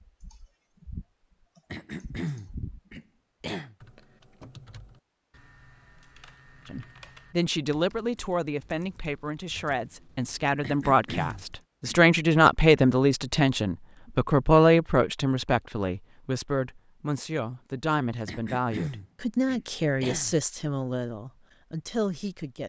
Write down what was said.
Then she deliberately tore the offending paper into shreds and scattered them broadcast. The stranger did not pay them the least attention, but Cropole approached him respectfully, whispered, "Monsieur, the diamond has been valued." Could not Carrie assist him a little, until he could get